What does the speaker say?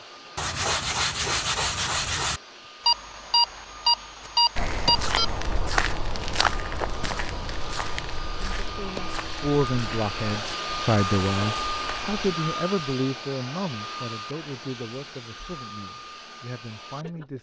Fools and blockheads, cried the wise. How could you ever believe for a moment that a goat would do the work of a servant maid? You have been finely deceived.